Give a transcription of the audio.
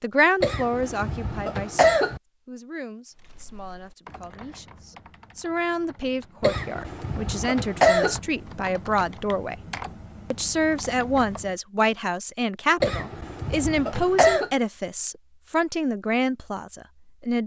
The ground floor is occupied by Sir, whose rooms, small enough to be called niches, surround the paved courtyard, which is entered from the street by a broad doorway, which serves at once as White House and Capitol, is an imposing edifice fronting the Grand Plaza, and